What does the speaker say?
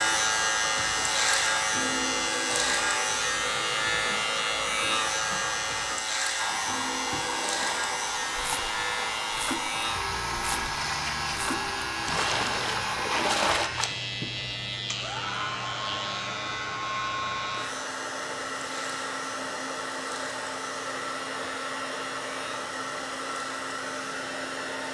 (no speech)